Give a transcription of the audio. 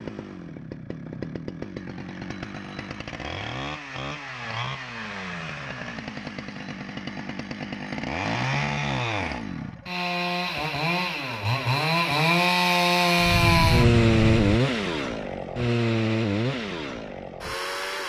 (no speech)